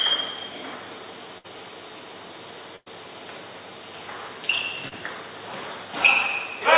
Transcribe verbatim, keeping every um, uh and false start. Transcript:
(no speech)